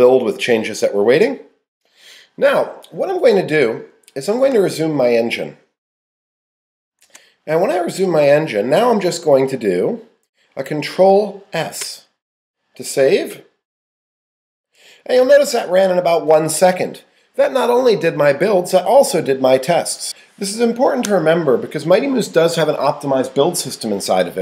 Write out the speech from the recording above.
build with changes that we're waiting. Now, what I'm going to do is I'm going to resume my engine. And when I resume my engine, now I'm just going to do a Control S to save. And you'll notice that ran in about 1 second. That not only did my builds, that also did my tests. This is important to remember because Mighty Moose does have an optimized build system inside of it.